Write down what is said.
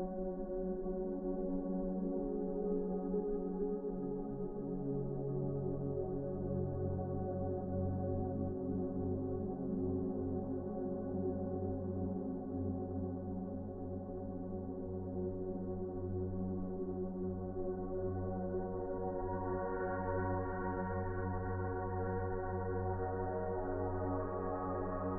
(no speech)